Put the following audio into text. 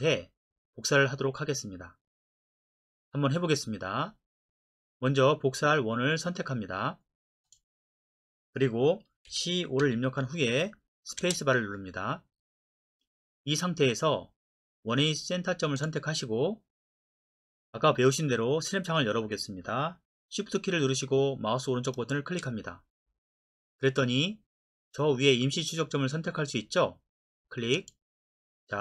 해 복사를 하도록 하겠습니다. 한번 해보겠습니다. 먼저 복사할 원을 선택합니다. 그리고 C5를 입력한 후에 스페이스바를 누릅니다. 이 상태에서 원의 센터점을 선택하시고 아까 배우신 대로 스냅창을 열어보겠습니다. Shift 키를 누르시고 마우스 오른쪽 버튼을 클릭합니다. 그랬더니 저 위에 임시 추적점을 선택할 수 있죠? 클릭.